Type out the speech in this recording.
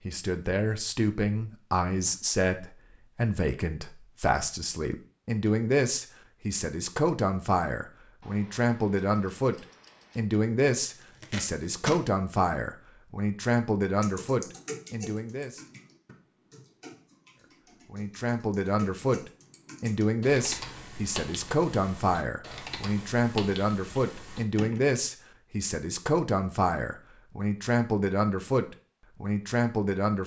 He stood there, stooping, eyes set and vacant, fast asleep. In doing this, he set his coat on fire. When he trampled it underfoot. In doing this, he set his coat on fire. When he trampled it underfoot. In doing this. When he trampled it underfoot. In doing this, he set his coat on fire. When he trampled it underfoot. In doing this, he set his coat on fire. When he trampled it underfoot. When he trampled it underfoot.